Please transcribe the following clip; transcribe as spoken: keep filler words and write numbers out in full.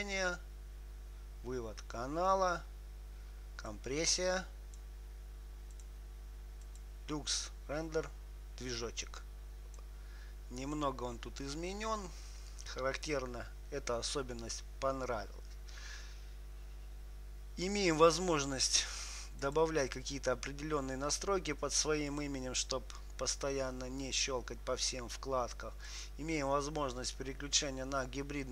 вывод канала, компрессия, Dux Render, движочек. Немного он тут изменен. Характерно, эта особенность понравилась. Имеем возможность добавлять какие-то определенные настройки под своим именем, чтобы постоянно не щелкать по всем вкладкам. Имеем возможность переключения на гибридный